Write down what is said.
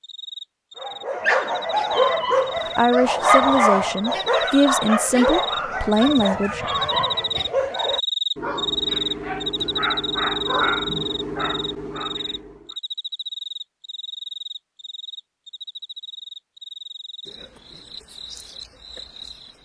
Irish Civilization gives in simple, plain language